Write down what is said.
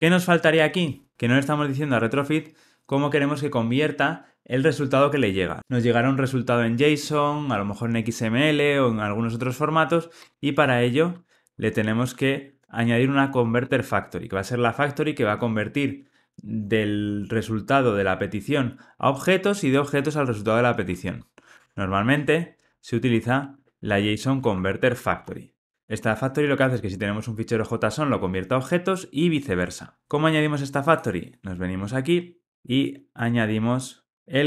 ¿Qué nos faltaría aquí? Que no le estamos diciendo a Retrofit cómo queremos que convierta el resultado que le llega. Nos llegará un resultado en JSON, a lo mejor en XML o en algunos otros formatos, y para ello le tenemos que añadir una converter factory, que va a ser la factory que va a convertir del resultado de la petición a objetos y de objetos al resultado de la petición. Normalmente se utiliza la JSON Converter Factory. Esta factory lo que hace es que si tenemos un fichero JSON lo convierte a objetos y viceversa. ¿Cómo añadimos esta factory? Nos venimos aquí y añadimos el